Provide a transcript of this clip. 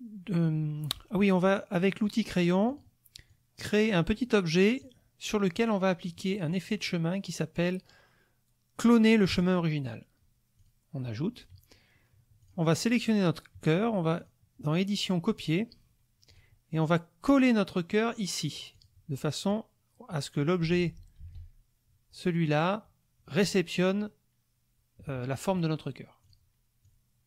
Ah oui, on va, avec l'outil crayon, créer un petit objet sur lequel on va appliquer un effet de chemin qui s'appelle cloner le chemin original. On ajoute. On va sélectionner notre cœur, on va dans édition copier, et on va coller notre cœur ici, de façon à ce que l'objet, celui-là, réceptionne la forme de notre cœur.